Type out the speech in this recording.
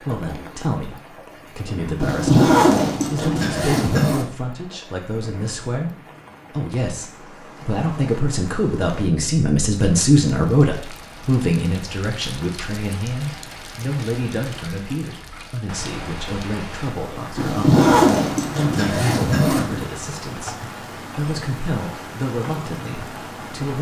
Come on then, tell me, continued the barrister. Is the space without frontage, like those in this square? Oh yes, but I don't think a person could without being seen by Mrs. Bensusan or Rhoda, moving in its direction with tray in hand. No Lady Dunfern appeared, unseen which of late trouble haunts her own. And the evil offered assistance. I was compelled, though reluctantly, to